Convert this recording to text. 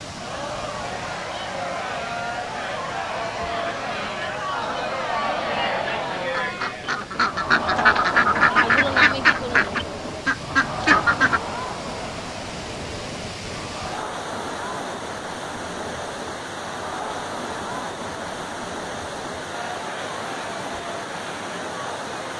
(no speech)